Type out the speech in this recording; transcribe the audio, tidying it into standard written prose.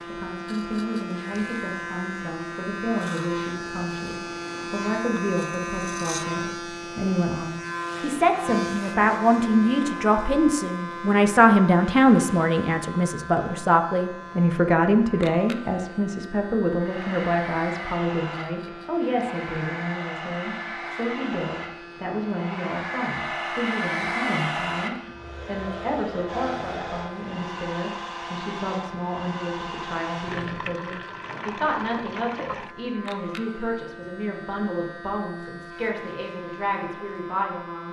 Constantine was appointed by himself for the throne of the country. For lack of zeal for public welfare. And he went on. He said something about wanting you to drop in soon. When I saw him downtown this morning, answered Mrs. Butler softly. And you forgot him today? Asked Mrs. Pepper with a look in her black eyes Polly didn't like. Oh yes, said David when he was home. So he did. That was when we were all home. So you went home, and it was ever so far from Polly in despair, and she saw the small unhealed of the child who was included. He thought nothing of it, even though his new purchase was a mere bundle of bones and scarcely able to drag its weary body along.